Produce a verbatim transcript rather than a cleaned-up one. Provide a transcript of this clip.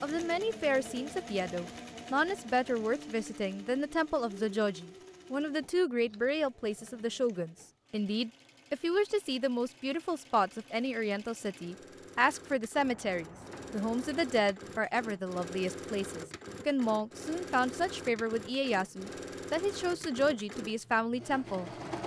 Of the many fair scenes of Yedo, none is better worth visiting than the Temple of Zojoji, one of the two great burial places of the shoguns. Indeed, if you wish to see the most beautiful spots of any Oriental city, ask for the cemeteries. The homes of the dead are ever the loveliest places. Ken Monk soon found such favor with Ieyasu that he chose Zojoji to be his family temple.